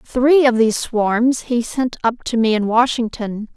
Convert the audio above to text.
3 of these swarms he sent up to me in Washington,